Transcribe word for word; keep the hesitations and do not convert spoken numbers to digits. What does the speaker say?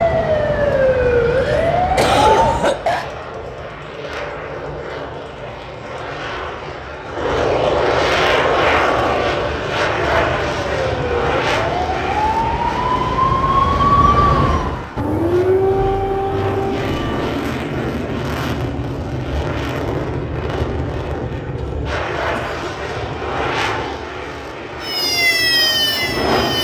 (no speech)